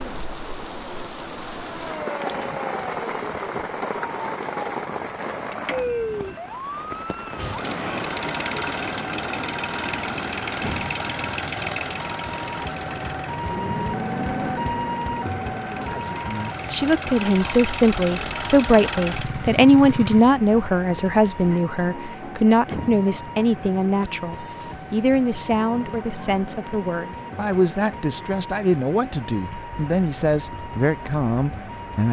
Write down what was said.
She looked at him so simply, so brightly, that anyone who did not know her as her husband knew her could not have noticed anything unnatural, either in the sound or the sense of her words. I was that distressed I didn't know what to do. And then he says, very calm, and